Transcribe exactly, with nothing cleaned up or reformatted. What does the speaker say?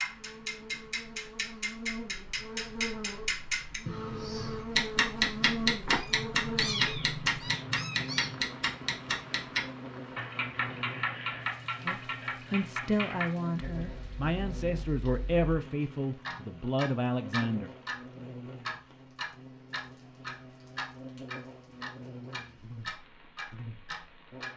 And still I want her. My ancestors were ever faithful to the blood of Alexander.